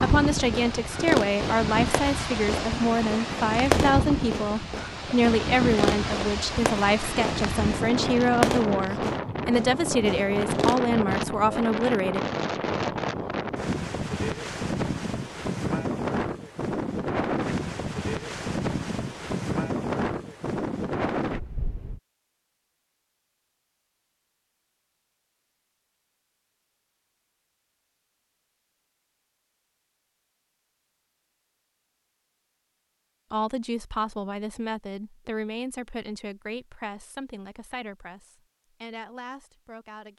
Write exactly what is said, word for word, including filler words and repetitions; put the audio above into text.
Up on this gigantic stairway are life-size figures of more than five thousand people, nearly everyone of which is a life sketch of some French hero of the war. In the devastated areas, all landmarks were often obliterated. All the juice possible by this method, the remains are put into a great press, something like a cider press, and at last broke out again.